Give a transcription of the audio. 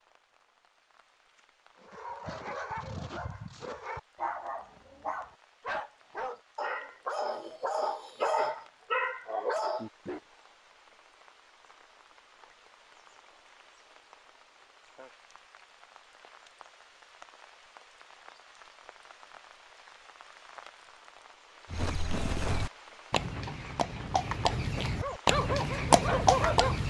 (no speech)